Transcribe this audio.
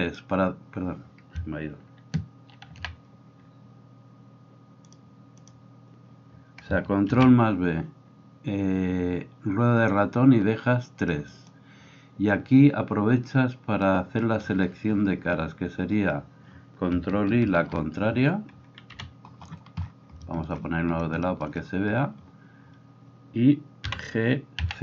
Es para... Perdón, se me ha ido. O sea, control más B, rueda de ratón y dejas 3. Y aquí aprovechas para hacer la selección de caras, que sería control y la contraria. Vamos a ponerlo de lado para que se vea. Y G,